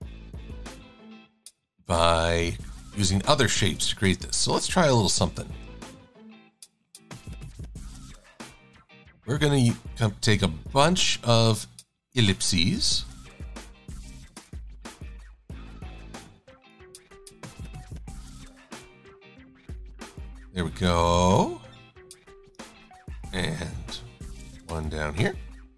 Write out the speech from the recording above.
by using other shapes to create this. So let's try a little something. We're going to take a bunch of ellipses. There we go. And one down here.